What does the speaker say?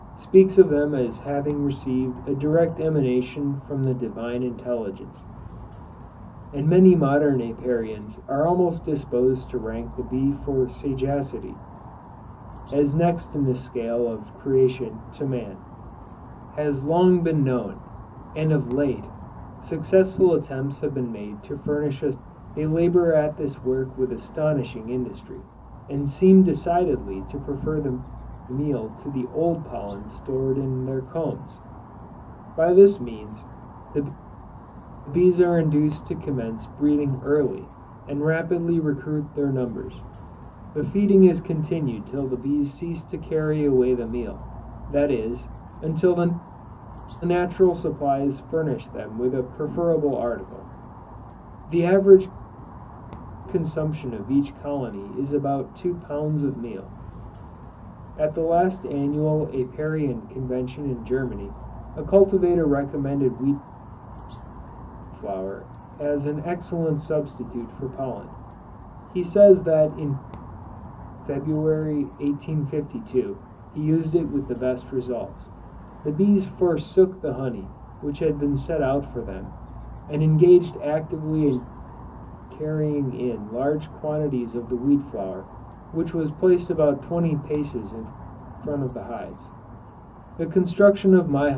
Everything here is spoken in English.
speaks of them as having received a direct emanation from the divine intelligence. And many modern Aparians are almost disposed to rank the bee for sagacity, as next in the scale of creation to man, has long been known, and of late, successful attempts have been made to furnish us. They labor at this work with astonishing industry, and seem decidedly to prefer the meal to the old pollen stored in their combs. By this means, the bees are induced to commence breeding early, and rapidly recruit their numbers. But feeding is continued till the bees cease to carry away the meal, that is, until the natural supplies furnish them with a preferable article. The average consumption of each colony is about 2 pounds of meal. At the last annual Aparian convention in Germany, a cultivator recommended wheat flour as an excellent substitute for pollen. He says that in February 1852, he used it with the best results. The bees forsook the honey, which had been set out for them, and engaged actively in carrying in large quantities of the wheat flour, which was placed about 20 paces in front of the hives. The construction of my